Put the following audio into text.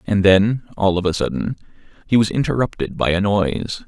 And then, all of a sudden, he was interrupted by a noise.